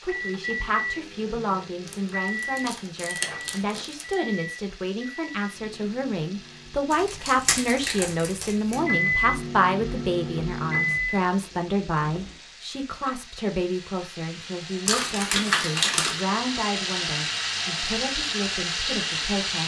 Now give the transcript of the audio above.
Quickly she packed her few belongings and rang for a messenger, and as she stood an instant waiting for an answer to her ring, the white-capped nurse she had noticed in the morning passed by with the baby in her arms. Trams thundered by. She clasped her baby closer until he looked up in her face with round-eyed wonder and put up his lip in pitiful protest.